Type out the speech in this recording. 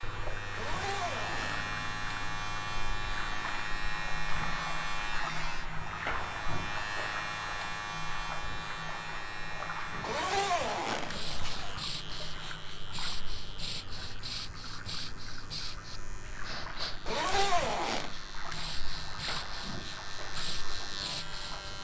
(no speech)